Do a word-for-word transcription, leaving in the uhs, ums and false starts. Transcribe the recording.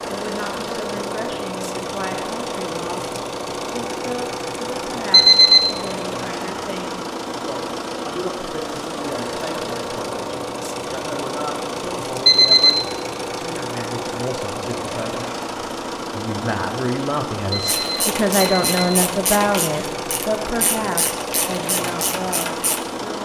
It would not be so refreshing with the quiet country walk. It could, could perhaps have been a kinder thing. Well, I do not expect to see you on the same way, because I would not feel more than that way. You lie, or are you laughing at us? Because I don't know enough about it. But perhaps I do not well.